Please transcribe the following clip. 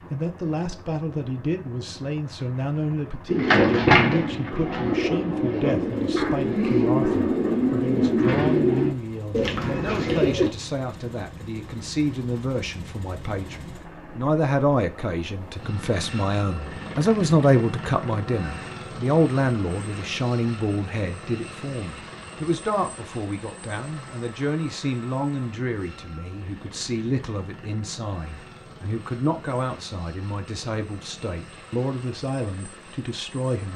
And that the last battle that he did was slaying Sir Nanaun le Petit, in which he put to a shameful death in despite of King Arthur, where he was drawn meanly on. I had no occasion to say after that he had conceived an aversion for my patron. Neither had I occasion to confess my own. As I was not able to cut my dinner, the old landlord with a shining bald head did it for me. It was dark before we got down, and the journey seemed long and dreary to me, who could see little of it inside, and who could not go outside in my disabled state. Lord of this island, to destroy him